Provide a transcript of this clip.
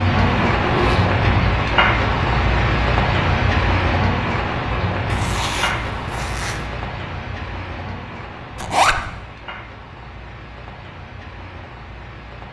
(no speech)